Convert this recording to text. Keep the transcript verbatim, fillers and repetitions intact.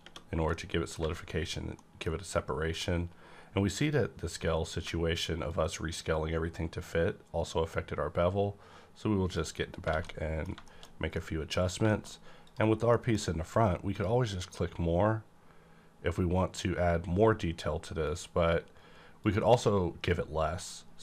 in order to give it solidification, give it a separation. And we see that the scale situation of us rescaling everything to fit also affected our bevel. So we will just get in the back and make a few adjustments. And with our piece in the front, we could always just click more if we want to add more detail to this, but we could also give it less.